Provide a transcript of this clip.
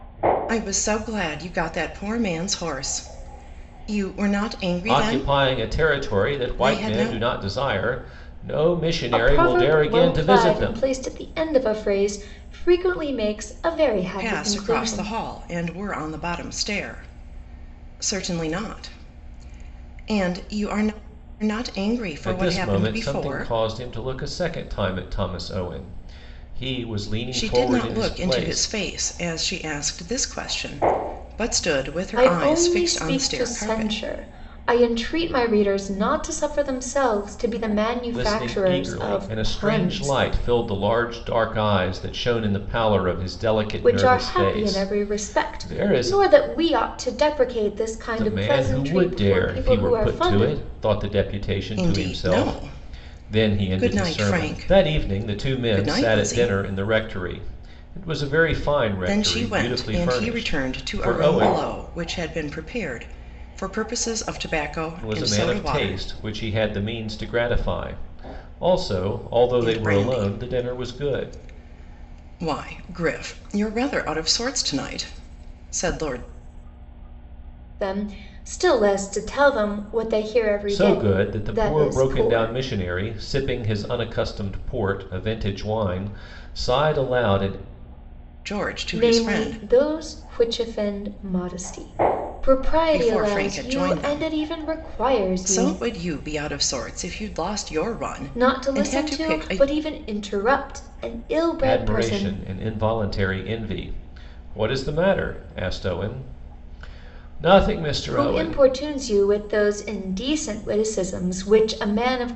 I was so glad you got that poor man's horse. You were not angry then? Occupying a territory that white men do not desire, no missionary will dare again to visit them. Placed at the end of a phrase frequently makes a very happy conclusion. Passed across the hall and were on the bottom stair. Certainly not. And you are not angry for what happened before? At this moment, something caused him to look a second time at Thomas Owen. He was leaning forward in his place. She did not look into his face as she asked this question, but stood with her eyes fixed on the stair carpet. I entreat my readers not to suffer themselves to be the manufacturers of and a strange light filled the large dark eyes that shone in the pallor of his delicate, nervous face. Which are happy in every respect, nor that we ought to deprecate this kind of pleasantry before people who are funded. Thought the deputation to himself. No. Then he ended the sermon. Frank. That evening the two men sat at dinner in the rectory. It was a very fine rectory, then she went, beautifully furnished. And he returned to a room below, which had been prepared for purposes of tobacco and soda water. Was a man of taste, which he had the means to gratify. Also, although they were alone, the dinner was good. Why, Griff, you're rather out of sorts tonight, said Lord. Them, still less to tell them what they hear every day. So good that the poor broken-down missionary, sipping his unaccustomed port, a vintage wine, sighed aloud and George to his friend. Those which offend modesty. Propriety allows you, and it even requires you. So would you be out of sorts if you'd lost your run? Not to listen to, but even interrupt an ill-bred person. Admiration and involuntary envy. What is the matter? Asked Owen. Nothing, Mr. Owen. Who importunes you with those indecent witticisms which a man of